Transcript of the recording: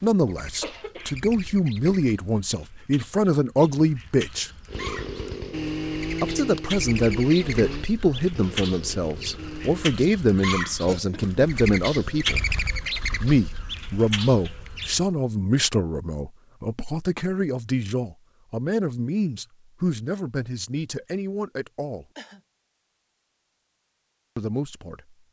Nonetheless, to go humiliate oneself in front of an ugly bitch. Up to the present, I believed that people hid them from themselves, or forgave them in themselves and condemned them in other people. Me, Rameau, son of Mr. Rameau, apothecary of Dijon, a man of means, who's never bent his knee to anyone at all. For the most part.